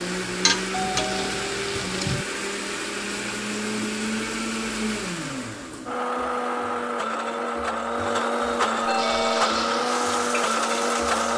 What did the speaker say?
(no speech)